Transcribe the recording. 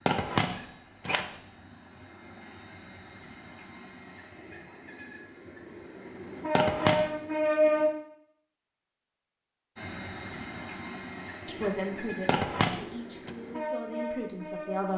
Was imprudent, and each clearly saw the imprudence of the other.